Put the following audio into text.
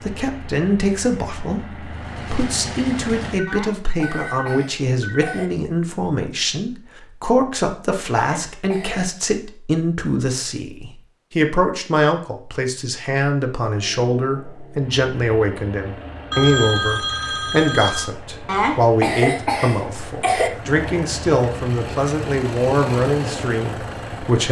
The captain takes a bottle, puts into it a bit of paper on which he has written the information, corks up the flask, and casts it into the sea. He approached my uncle, placed his hand upon his shoulder, and gently awakened him, hanging over, and gossiped, while we ate a mouthful, drinking still from the pleasantly warm running stream, which